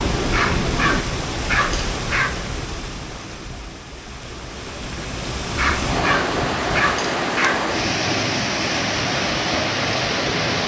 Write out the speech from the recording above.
(no speech)